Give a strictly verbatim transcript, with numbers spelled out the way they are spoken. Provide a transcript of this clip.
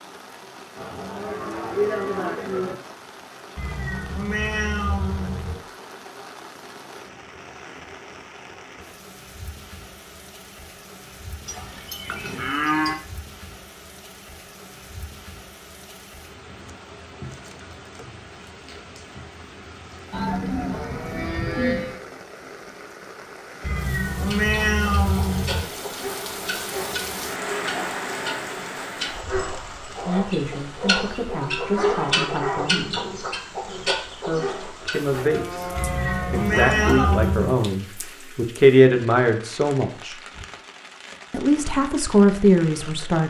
Meow. Location, input your path, just five and platform. First came a vase, exactly like her own, which Katie had admired so much. At least half a score of theories were started.